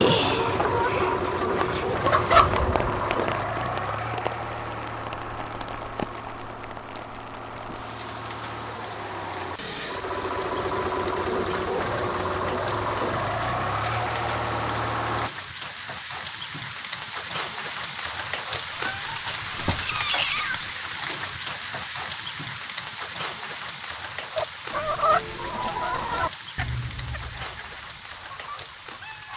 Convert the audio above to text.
(no speech)